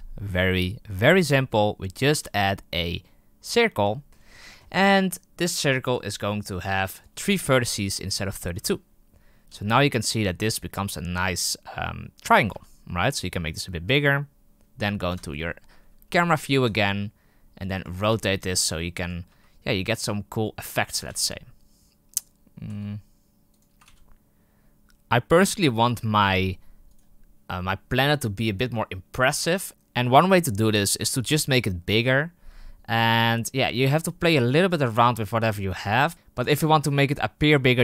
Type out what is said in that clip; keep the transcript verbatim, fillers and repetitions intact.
Very, very simple. We just add a circle, and this circle is going to have three vertices instead of thirty-two. So now you can see that this becomes a nice um, triangle, right? So you can make this a bit bigger, then go into your camera view again, and then rotate this so you can, yeah, you get some cool effects, let's say. Mm. I personally want my, uh, my planet to be a bit more impressive, and one way to do this is to just make it bigger. And yeah, you have to play a little bit around with whatever you have, but if you want to make it appear bigger,